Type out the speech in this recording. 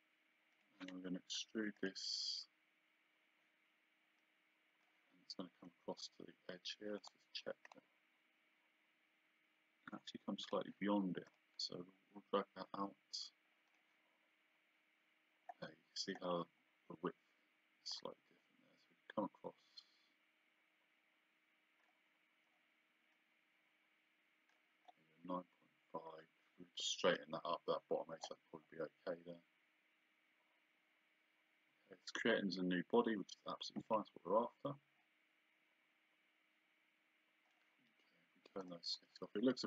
And we're going to extrude this, and it's going to come across to the edge here. Let's just check that it actually comes slightly beyond it, so we'll drag that out. You can see how the width is slightly different there, so we can come across. Maybe 9.5. We'll straighten that up, that bottom edge, that'll probably be okay there. Okay, it's creating as a new body, which is absolutely fine, that's what we're after. Okay, if we turn those sticks off, it looks